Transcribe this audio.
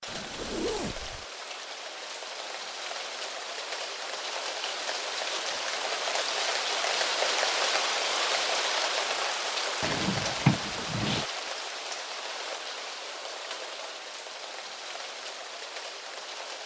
(no speech)